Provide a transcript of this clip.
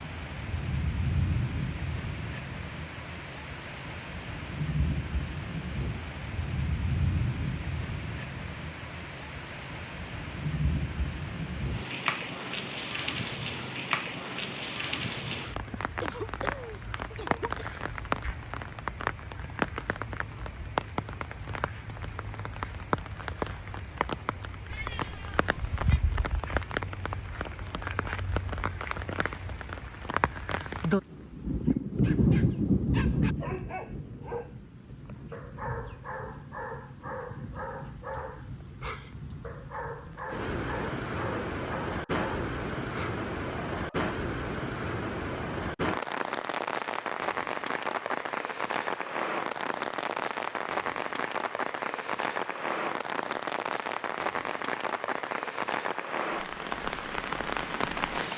(no speech)